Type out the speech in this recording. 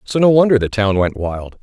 So no wonder the town went wild.